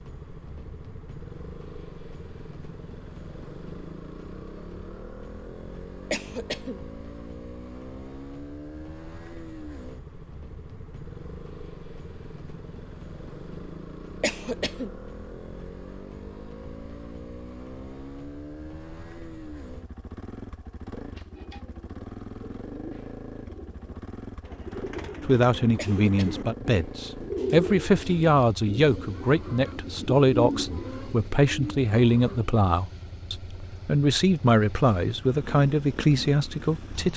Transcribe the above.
Without any convenience but beds. Every 50 yards a yoke of great-necked, stolid oxen were patiently hailing at the plough, and received my replies with a kind of ecclesiastical titter.